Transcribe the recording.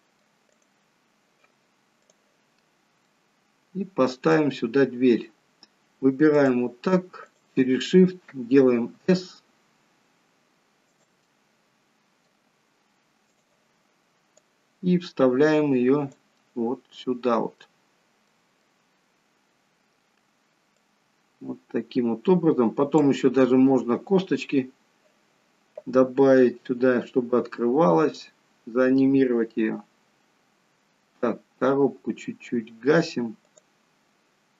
И поставим сюда дверь. Выбираем вот так, через Shift делаем S. И вставляем ее вот сюда вот. Вот таким вот образом. Потом еще даже можно косточки добавить сюда, чтобы открывалась. Заанимировать ее. Так, коробку чуть-чуть гасим.